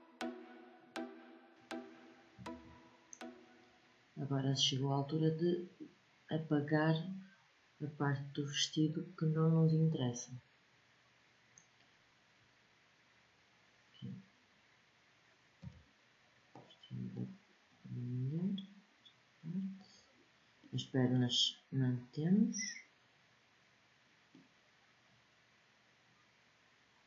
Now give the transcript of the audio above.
Agora chegou a altura de apagar a parte do vestido que não nos interessa. As pernas mantemos.